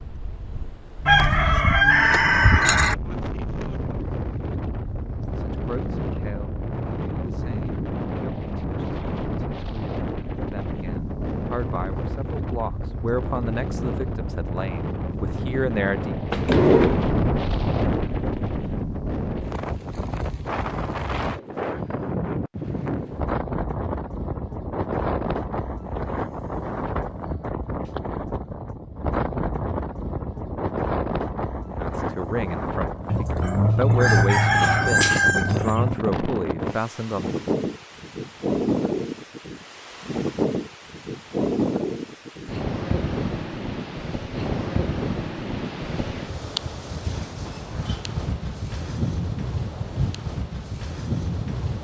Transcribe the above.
With seafood, such birds and kale remain the same, and we don't continue from them again. Hard by were several blocks, whereupon the necks of the victims had lain, with here and there a deep fast to a ring in the front of the figure, about where the waist should have been, which drawn through a pulley fastened on the